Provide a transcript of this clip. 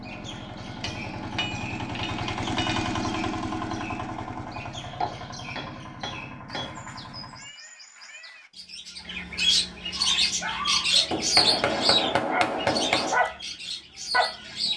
(no speech)